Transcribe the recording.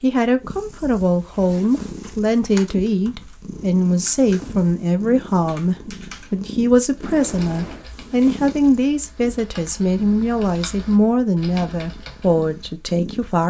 He had a comfortable home, plenty to eat, and was safe from every harm. But he was a prisoner, and having these visitors made him realize it more than ever. "For to take you far